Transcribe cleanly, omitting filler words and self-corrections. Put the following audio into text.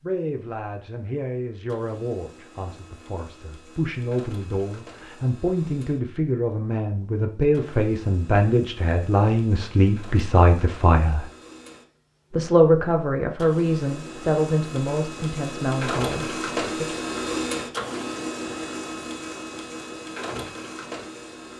"Brave lads, and here is your reward," answered the forester, pushing open the door and pointing to the figure of a man with a pale face and bandaged head lying asleep beside the fire. The slow recovery of her reason settled into the most intense melancholy.